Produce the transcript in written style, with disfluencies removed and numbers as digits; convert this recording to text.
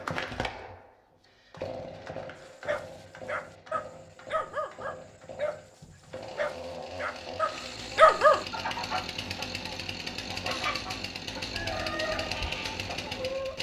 (no speech)